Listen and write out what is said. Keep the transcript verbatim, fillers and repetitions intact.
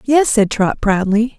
"Yes," said Trot proudly.